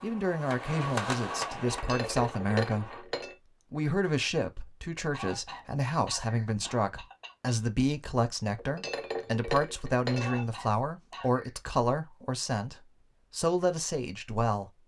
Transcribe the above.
Even during our occasional visits to this part of South America, we heard of a ship, 2 churches, and a house having been struck. As the bee collects nectar and departs without injuring the flower, or its color or scent, so let a sage dwell.